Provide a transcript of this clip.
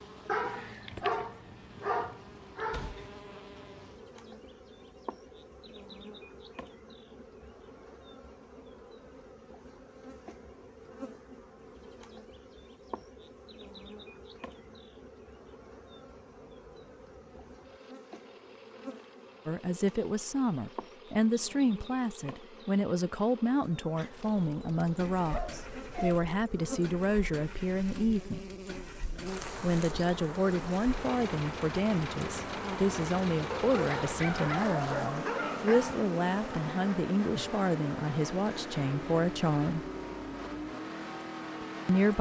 As if it was summer, and the stream placid, when it was a cold mountain torrent foaming among the rocks. We were happy to see Derosier appear in the evening. When the judge awarded 1 farthing for damages (this is only 1/4 cent in our line), Whistler laughed and hung the English farthing on his watch chain for a charm. Near